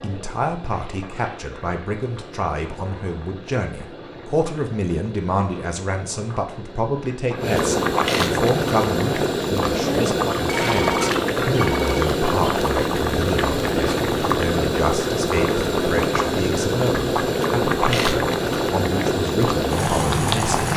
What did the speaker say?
Entire party captured by brigand tribe on homeward journey. 250,000 demanded as ransom, but would probably take less. Inform government that militias and pirates only just escaped the French being submerged, and the paper on which was written the following message.